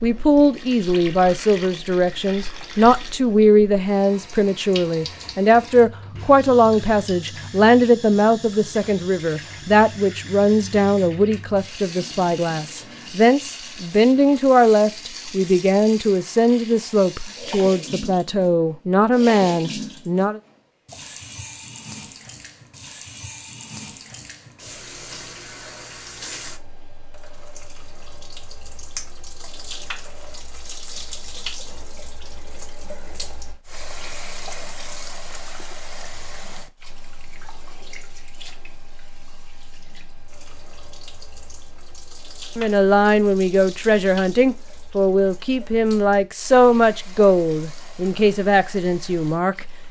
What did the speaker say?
We pulled easily by Silver's directions, not to weary the hands prematurely, and after quite a long passage, landed at the mouth of the second river, that which runs down a woody cleft of the Spyglass. Thence, bending to our left, we began to ascend the slope towards the plateau. Not a man, not in a line when we go treasure hunting, for we'll keep him like so much gold, in case of accidents, you mark.